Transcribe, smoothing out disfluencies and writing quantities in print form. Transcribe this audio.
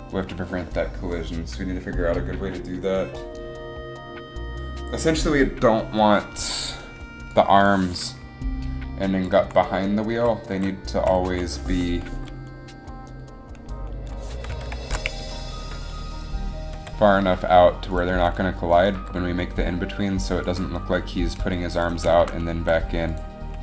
We have to prevent that collision, so we need to figure out a good way to do that. Essentially, we don't want the arms ending up behind the wheel. They need to always be far enough out to where they're not going to collide when we make the in-between, so it doesn't look like he's putting his arms out and then back in.